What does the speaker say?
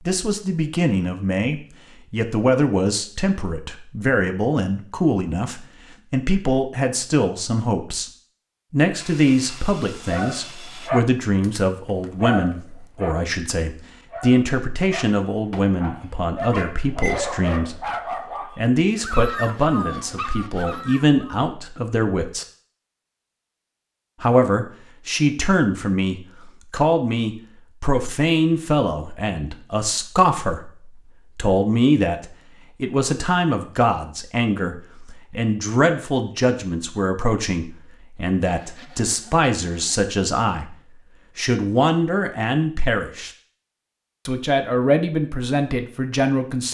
This was the beginning of May, yet the weather was temperate, variable, and cool enough, and people had still some hopes. Next to these public things were the dreams of old women, or I should say, the interpretation of old women upon other people's dreams. And these put abundance of people even out of their wits. However, she turned from me, called me profane fellow and a scoffer, told me that it was a time of God's anger, and dreadful judgments were approaching, and that despisers such as I should wander and perish, which had already been presented for general consideration.